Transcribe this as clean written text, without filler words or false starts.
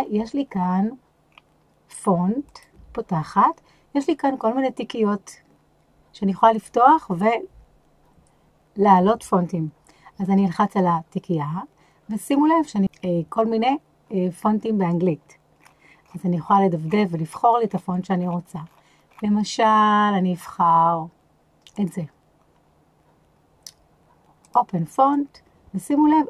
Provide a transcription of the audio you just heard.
יש לי כאן פונט, פותחת, יש לי כאן כל מיני תיקיות שאני יכולה לפתוח ולהעלות פונטים. אז אני אלחץ על התיקייה, ושימו לב שאני כל מיני פונטים באנגלית. אז אני יכולה לדפדף ולבחור לי את הפונט שאני רוצה. למשל, אני אבחר את זה. Open Font, ושימו לב,